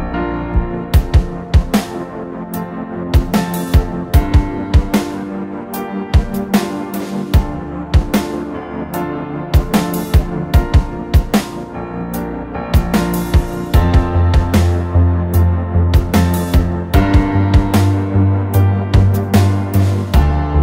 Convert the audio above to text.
(no speech)